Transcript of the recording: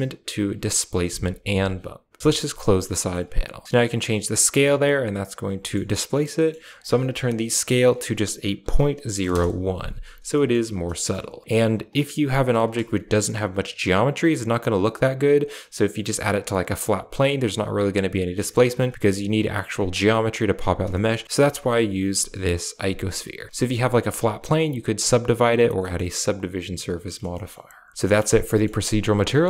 to displacement and bump. So let's just close the side panel. So now you can change the scale there, and that's going to displace it. So I'm going to turn the scale to just a 0.01. So it is more subtle. And if you have an object which doesn't have much geometry, it's not going to look that good. So if you just add it to like a flat plane, there's not really going to be any displacement because you need actual geometry to pop out the mesh. So that's why I used this icosphere. So if you have like a flat plane, you could subdivide it or add a subdivision surface modifier. So that's it for the procedural material.